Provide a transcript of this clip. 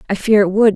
I fear it would.